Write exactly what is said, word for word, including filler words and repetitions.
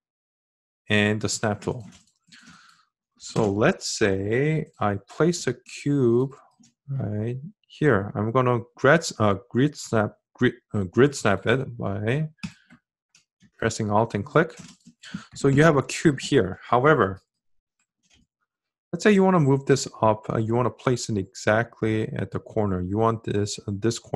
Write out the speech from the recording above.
and the snap tool. So let's say I place a cube right here. I'm going to grid, uh, grid snap grid, uh, grid snap it by pressing Alt and click. So you have a cube here. However, let's say you want to move this up. Uh, you want to place it exactly at the corner. You want this uh, this corner.